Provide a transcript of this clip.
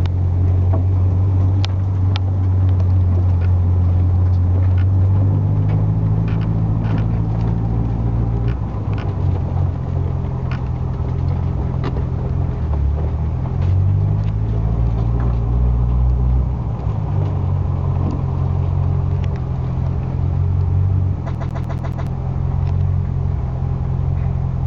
(no speech)